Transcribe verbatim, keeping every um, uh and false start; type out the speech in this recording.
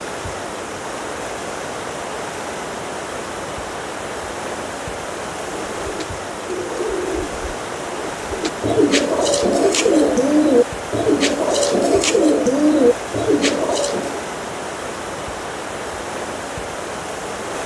(no speech)